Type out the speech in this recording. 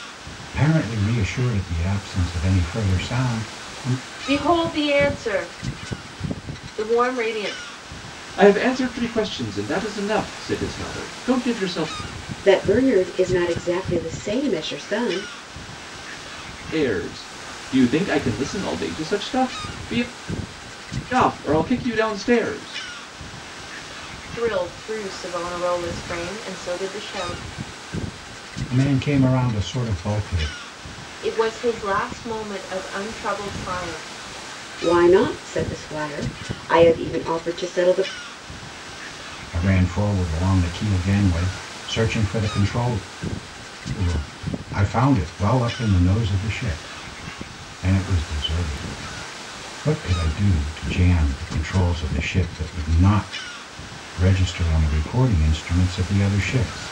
Apparently reassured at the absence of any further sound. Behold the answer. The warm radiance. I have answered 3 questions, and that is enough, said his father. Don't give yourself... That Bernard is not exactly the same as your son. Airs. Do you think I can listen all day to such stuff? Be off, or I'll kick you downstairs. Thrilled through Savonarola's frame, and so did the shout. A man came around a sort of bulkhead. It was his last moment of untroubled triumph. Why not, said the squire. I have even offered to settle the... I ran forward along the keel gangway, searching for the control. I found it well up in the nose of the ship, and it was deserted. What could I do to jam the controls of the ship that would not register on the recording instruments of the other ships?